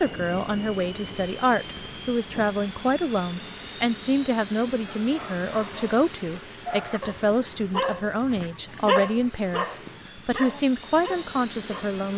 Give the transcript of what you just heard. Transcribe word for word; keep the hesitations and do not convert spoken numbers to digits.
another girl on her way to study art, who was traveling quite alone and seemed to have nobody to meet her or to go to except a fellow student of her own age, already in Paris, but who seemed quite unconscious of her loneliness.